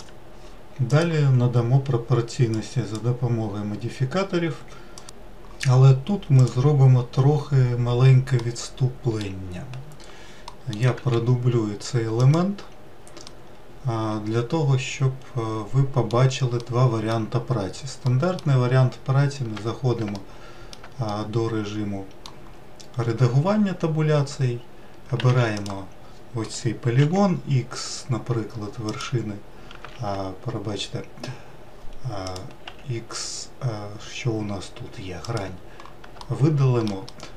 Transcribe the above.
Далі надамо пропорційності за допомогою модифікаторів, але тут ми зробимо трохи маленьке відступлення. Я продублюю цей елемент для того, щоб ви побачили два варіанти праці. Стандартний варіант праці, ми заходимо до режиму редагування табуляцій, обираємо ось цей полігон, X, наприклад, вершини, пробачте, X, що у нас тут є, грань, видалимо,